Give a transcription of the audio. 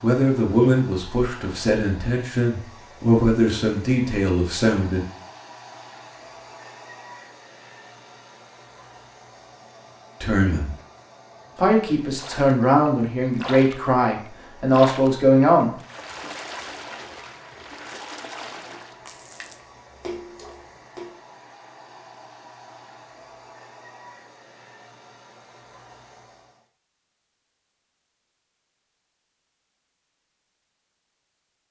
Whether the woman was pushed of set intention, or whether some detail of sounded. Turnman. Firekeepers turned round on hearing the great cry and asked what was going on.